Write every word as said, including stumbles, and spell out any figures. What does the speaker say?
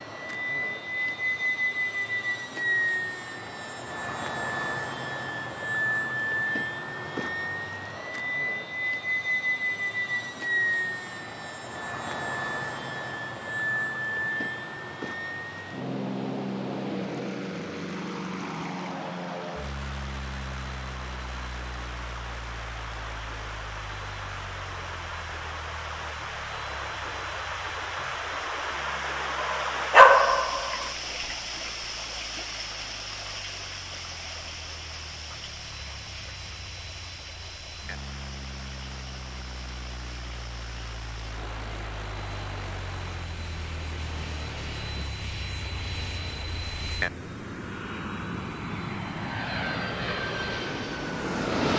Alright. Alright.